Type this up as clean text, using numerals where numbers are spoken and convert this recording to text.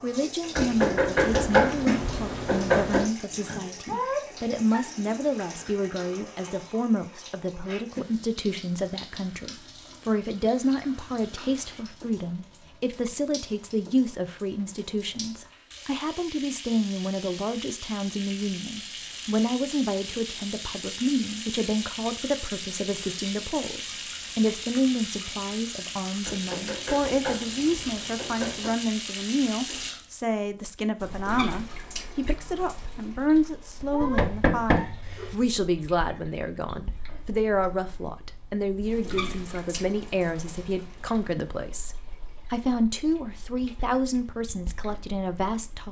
Religion in America takes more direct part in the governance of society, but it must nevertheless be regarded as the foremost of the political institutions of that country; for if it does not impart a taste for freedom, it facilitates the use of free institutions. I happened to be staying in one of the largest towns in the Union, when I was invited to attend a public meeting which had been called for the purpose of assisting the Poles, and of sending them supplies of arms and money. For if a disease-maker finds the remnants of a meal, say the skin of a banana, he picks it up and burns it slowly in the fire. We shall be glad when they are gone, for they are a rough lot, and their leader gives himself as many airs as if he had conquered the place. I found 2,000 or 3,000 persons collected in a vast hall,